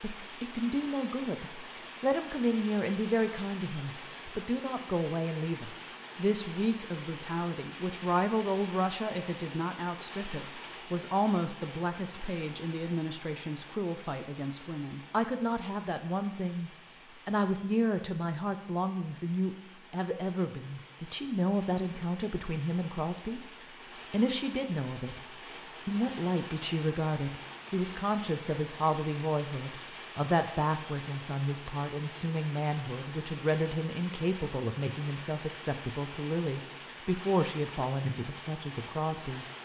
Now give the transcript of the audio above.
But it can do no good. Let him come in here and be very kind to him, but do not go away and leave us." This reek of brutality, which rivaled old Russia if it did not outstrip it, was almost the blackest page in the administration's cruel fight against women. "I could not have that one thing, and I was nearer to my heart's longings than you have ever been." Did she know of that encounter between him and Crosby? And if she did know of it, in what light did she regard it? He was conscious of his hobbledehoyhood, of that backwardness on his part in assuming manhood which had rendered him incapable of making himself acceptable to Lily before she had fallen into the clutches of Crosby.